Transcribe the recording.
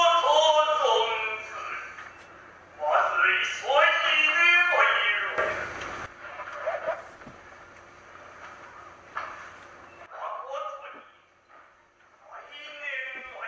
(no speech)